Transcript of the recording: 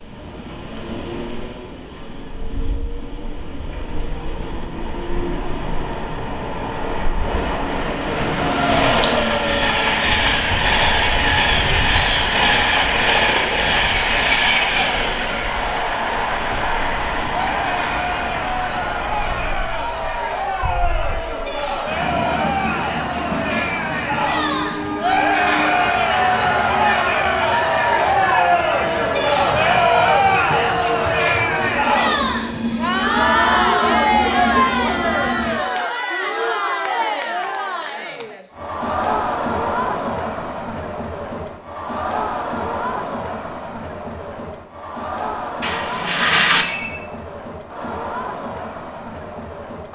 (no speech)